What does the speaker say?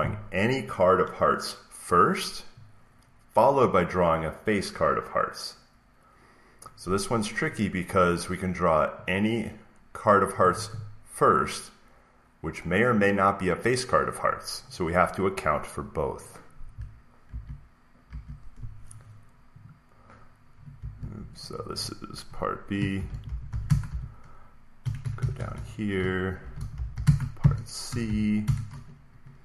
any card of hearts first, followed by drawing a face card of hearts. So this one's tricky because we can draw any card of hearts first, which may or may not be a face card of hearts. So we have to account for both. So this is part B. Go down here, part C.